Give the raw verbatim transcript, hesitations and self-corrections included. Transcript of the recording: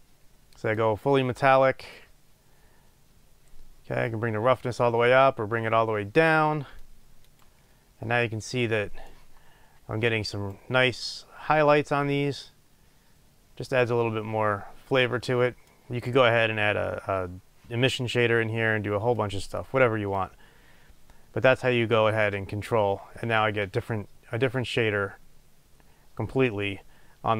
So I go fully metallic. Okay, I can bring the roughness all the way up or bring it all the way down. And now you can see that I'm getting some nice highlights on these. Just adds a little bit more flavor to it. You could go ahead and add a, a emission shader in here and do a whole bunch of stuff, whatever you want. But that's how you go ahead and control. And now I get different a different shader completely on